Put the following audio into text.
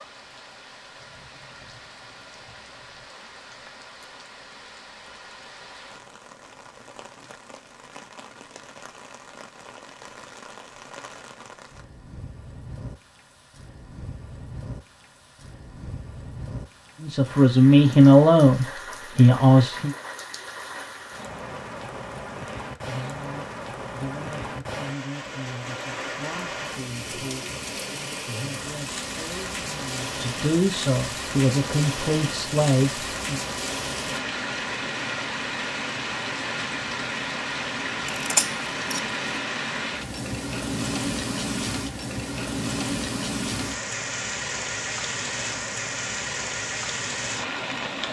So for the making alone, he also to do so. He was a complete slave.